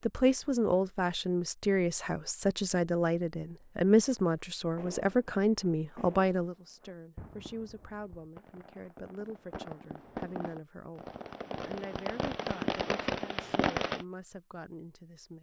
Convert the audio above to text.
The place was an old-fashioned, mysterious house, such as I delighted in, and Mrs. Montresor was ever kind to me, albeit a little stern, for she was a proud woman, and cared but little for children, having none of her own. And I verily thought that if it had so, it must have gotten into this mix.